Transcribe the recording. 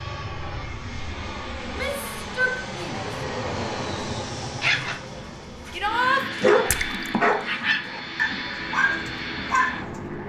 Mr. Penis! Get off!